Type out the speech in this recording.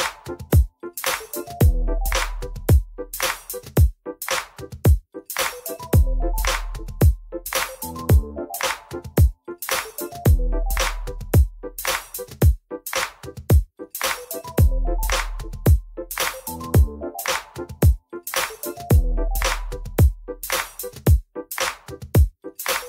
(no speech)